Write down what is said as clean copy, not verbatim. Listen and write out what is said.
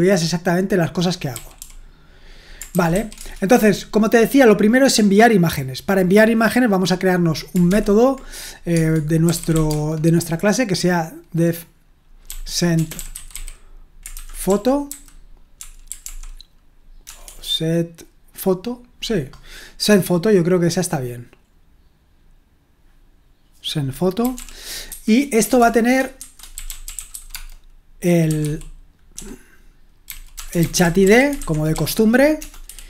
veas exactamente las cosas que hago. Vale, entonces, como te decía, lo primero es enviar imágenes. Para enviar imágenes vamos a crearnos un método de nuestra clase que sea def send photo, set photo, sí, send photo, yo creo que esa está bien. Send photo, y esto va a tener el chat ID como de costumbre.